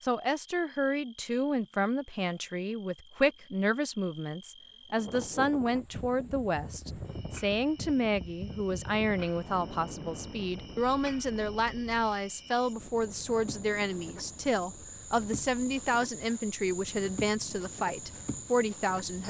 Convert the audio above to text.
So Esther hurried to and from the pantry with quick, nervous movements as the sun went toward the west, saying to Maggie, who was ironing with all possible speed, "The Romans and their Latin allies fell before the swords of their enemies, till, of the 70,000 infantry which had advanced to the fight, 40,000 had